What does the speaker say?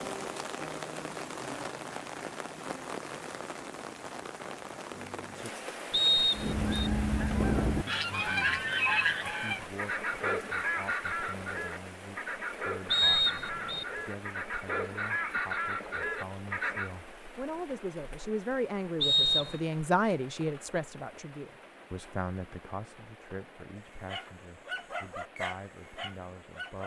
When all this was over, she was very angry with herself for the anxiety she had expressed about Tregear. It was found that the cost of the trip for each passenger would be $5 or $10 above